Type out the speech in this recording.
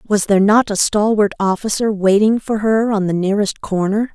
Was there not a stalwart officer waiting for her on the nearest corner?